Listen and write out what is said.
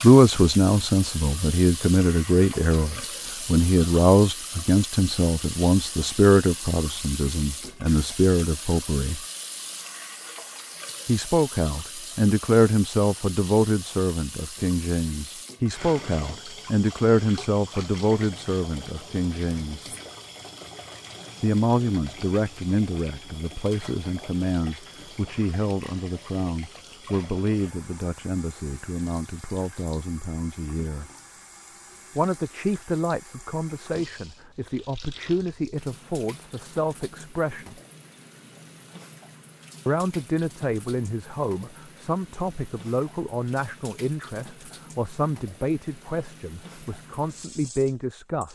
Lewis was now sensible that he had committed a great error when he had roused against himself at once the spirit of Protestantism and the spirit of Popery. He spoke out and declared himself a devoted servant of King James. He spoke out and declared himself a devoted servant of King James. The emoluments, direct and indirect, of the places and commands which he held under the crown were believed at the Dutch embassy to amount to £12,000 a year. One of the chief delights of conversation is the opportunity it affords for self-expression. Around the dinner table in his home, some topic of local or national interest or some debated question was constantly being discussed.